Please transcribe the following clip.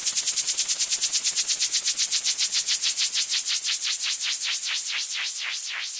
(no speech)